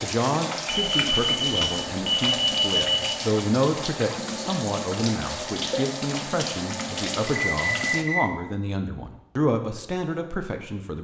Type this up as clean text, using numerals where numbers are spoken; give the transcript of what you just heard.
The jaws should be perfectly level and the teeth clear, though the nose projects somewhat over the mouth, which gives the impression of the upper jaw being longer than the under one. Drew up a standard of perfection for the